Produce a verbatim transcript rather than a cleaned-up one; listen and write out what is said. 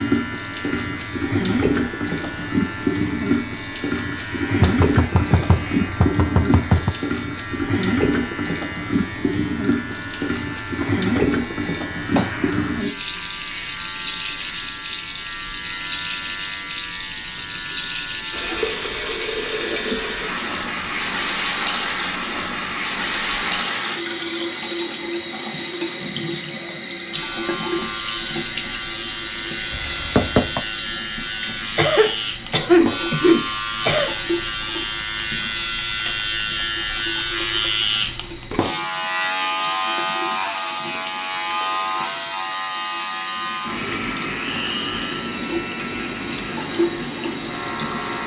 (no speech)